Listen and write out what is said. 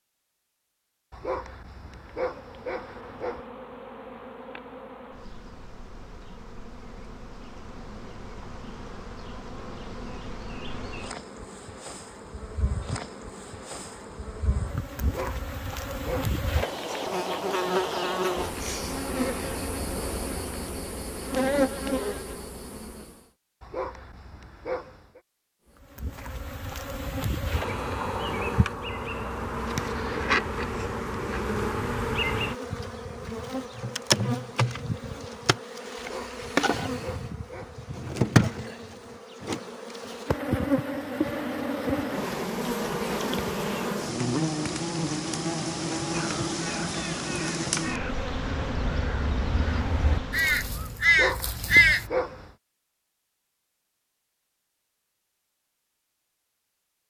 (no speech)